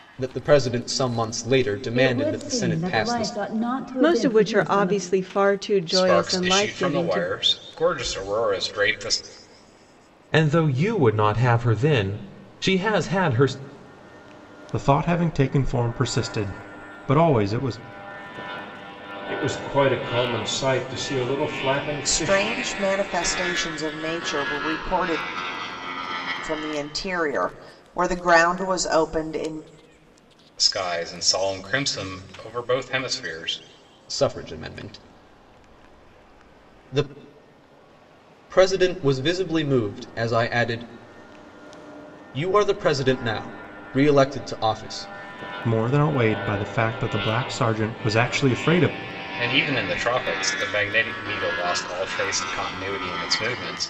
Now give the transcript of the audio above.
that the President some months later demanded that the Senate pass this. Most of which are obviously far too joyous and life-giving to... Gorgeous Aurora's draped this. And though you would not have her then, she has had her... The thought having taken form persisted, but always it was... It was quite a common sight to see a little flapping... Strange manifestations of nature were reported from the interior, where the ground was opened in... skies and solemn crimson over both hemispheres. Suffrage amendment. The President was visibly moved as I added, "You are the President now, re-elected to office." More than outweighed by the fact that the black sergeant was actually afraid of... And even in the tropics, the magnetic needle lost all trace of continuity in its movements.